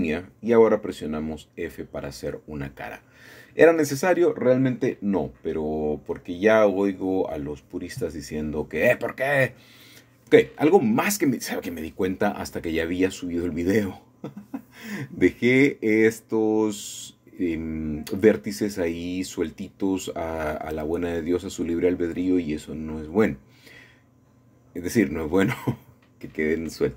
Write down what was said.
y ahora presionamos F para hacer una cara. ¿Era necesario? Realmente no, pero porque ya oigo a los puristas diciendo que ¿por qué? Ok, algo más que me di cuenta hasta que ya había subido el video. Dejé estos vértices ahí sueltitos a la buena de Dios, a su libre albedrío, y eso no es bueno. Es decir, no es bueno que queden sueltos.